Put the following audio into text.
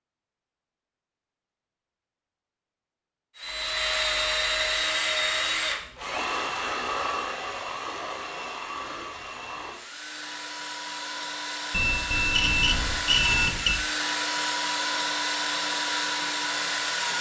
(no speech)